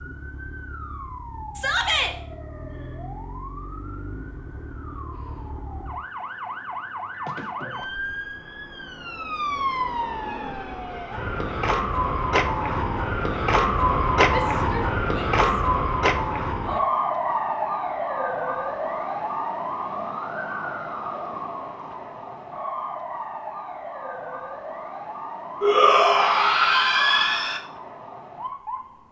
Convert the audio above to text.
Stop it!